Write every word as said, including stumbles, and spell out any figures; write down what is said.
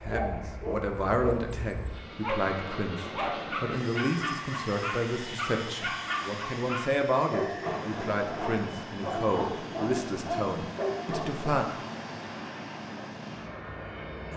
Heavens, what a virulent attack, replied the prince, not in the least disconcerted by this reception. What can one say about it? Replied the prince in a cold, listless tone. It's too fun.